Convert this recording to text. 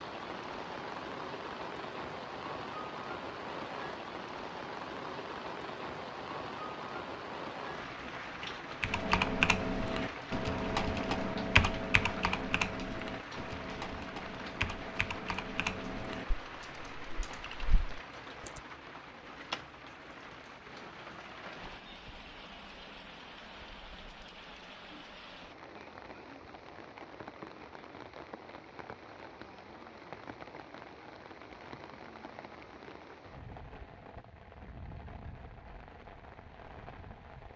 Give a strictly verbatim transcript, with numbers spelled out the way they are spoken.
(no speech)